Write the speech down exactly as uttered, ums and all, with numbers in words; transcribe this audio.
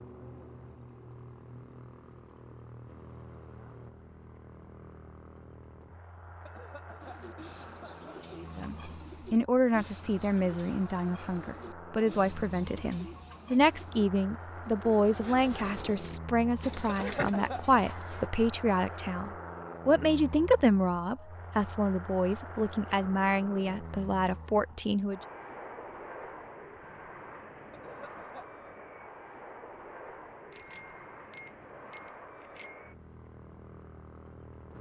them in order not to see their misery in dying of hunger, but his wife prevented him. The next evening, the boys of Lancaster sprang a surprise on that quiet but patriotic town. "What made you think of them, Rob?" asked one of the boys, looking admiringly at the lad of fourteen who had